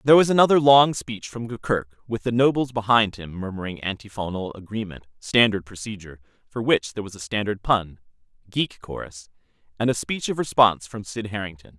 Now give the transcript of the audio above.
There was another long speech from Gokturk, with the nobles behind him murmuring antiphonal agreement, standard procedure, for which there was a standard pun, geek chorus, and a speech of response from Sid Harrington.